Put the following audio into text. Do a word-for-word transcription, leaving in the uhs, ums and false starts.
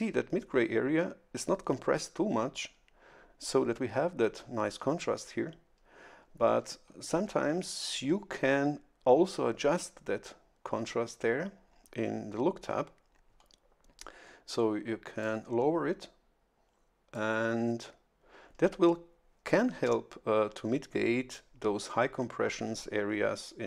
see that mid-gray area is not compressed too much, so that we have that nice contrast here. But sometimes you can also adjust that contrast there in the Look tab. So you can lower it, and that will can help uh, to mitigate those high compressions areas in